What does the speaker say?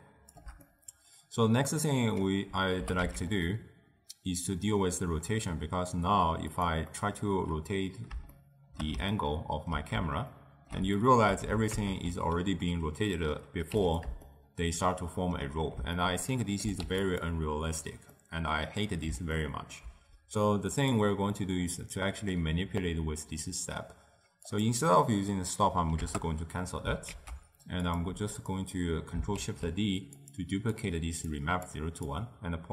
So the next thing I'd like to do is to deal with the rotation, because now if I try to rotate the angle of my camera, and you realize everything is already being rotated before they start to form a rope, and I think this is very unrealistic, and I hate this very much. So the thing we're going to do is to actually manipulate with this step. So instead of using the stop, I'm just going to cancel that, and I'm just going to Ctrl-Shift-D to duplicate this remap 0 to 1 and